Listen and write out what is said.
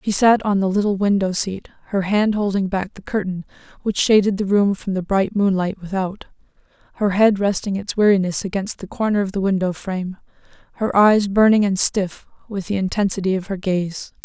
He sat on the little window seat, her hand holding back the curtain, which shaded the room from the bright moonlight without, her head resting its weariness against the corner of the window frame, her eyes burning and stiff with the intensity of her gaze.